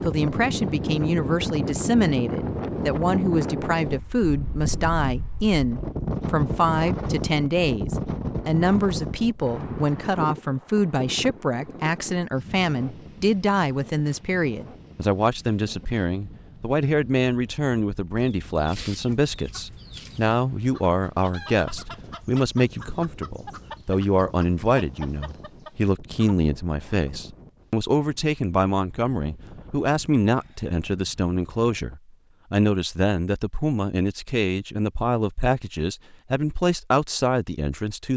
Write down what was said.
till the impression became universally disseminated that one who was deprived of food must die in from 5 to 10 days, and numbers of people, when cut off from food by shipwreck, accident, or famine, did die within this period. As I watched them disappearing, the white-haired man returned with a brandy flask and some biscuits. "Now you are our guest. We must make you comfortable, though you are uninvited, you know." He looked keenly into my face. I was overtaken by Montgomery, who asked me not to enter the stone enclosure. I noticed then that the puma in its cage and the pile of packages had been placed outside the entrance to